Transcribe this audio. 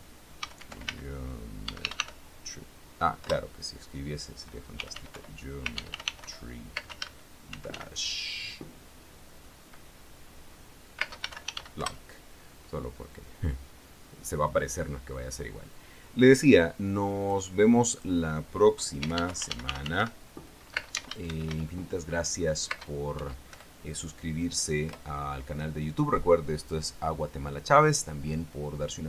Claro que si escribiese sería fantástico. Geometry dash blank, solo porque se va a aparecer, no es que vaya a ser igual. Le decía, nos vemos la próxima semana. Infinitas gracias por suscribirse al canal de YouTube. Recuerde, esto es a Guatemala Chávez. También por darse una